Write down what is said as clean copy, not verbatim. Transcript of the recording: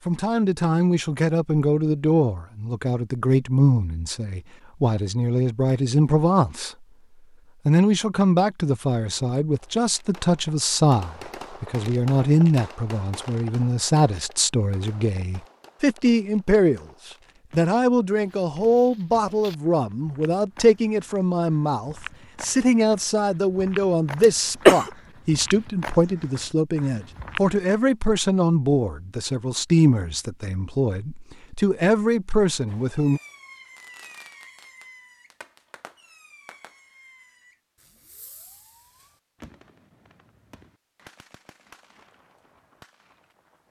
From time to time we shall get up and go to the door and look out at the great moon and say, "Why, it is nearly as bright as in Provence." And then we shall come back to the fireside with just the touch of a sigh, because we are not in that Provence where even the saddest stories are gay. 50 imperials. That I will drink a whole bottle of rum without taking it from my mouth, sitting outside the window on this spot. He stooped and pointed to the sloping edge. For to every person on board the several steamers that they employed, to every person with whom